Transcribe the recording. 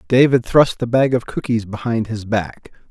David thrust the bag of cookies behind his back.